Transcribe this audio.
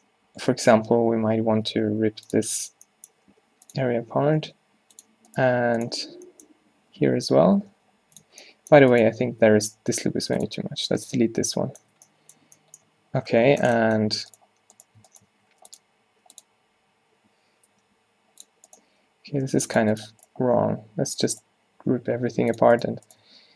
For example, we might want to rip this area apart, and here as well. By the way, I think this loop is way too much. Let's delete this one. Okay, and okay, this is kind of wrong. Let's just rip everything apart and